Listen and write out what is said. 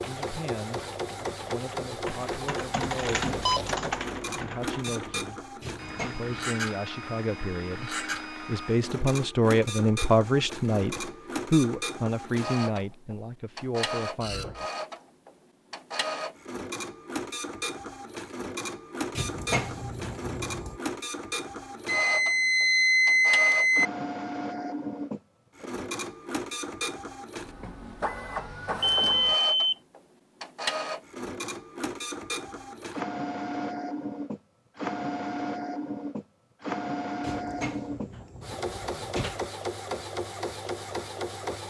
in Japan, one of the most popular Hachinoki, composed during the Ashikaga period, is based upon the story of an impoverished knight who, on a freezing night and lack of fuel for a fire,